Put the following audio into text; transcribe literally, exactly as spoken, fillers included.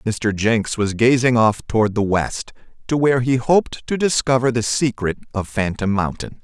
Mister Jenks was gazing off toward the west, to where he hoped to discover the secret of Phantom Mountain.